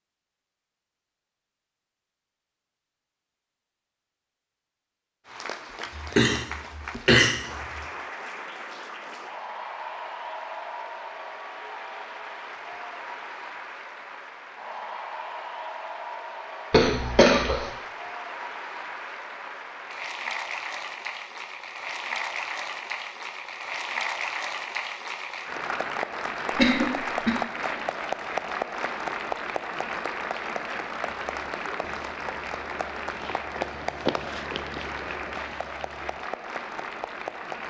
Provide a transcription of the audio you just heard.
(no speech)